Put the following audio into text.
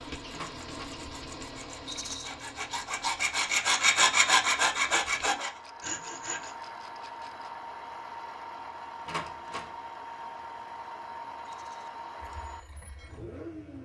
(no speech)